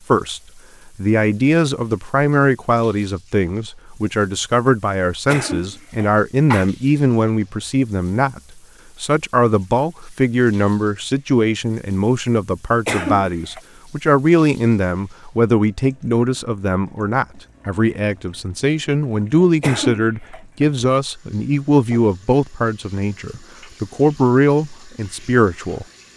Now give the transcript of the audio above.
First, the ideas of the primary qualities of things, which are discovered by our senses, and are in them even when we perceive them not. Such are the bulk, figure, number, situation, and motion of the parts of bodies, which are really in them, whether we take notice of them or not. Every act of sensation, when duly considered, gives us an equal view of both parts of nature, the corporeal and spiritual.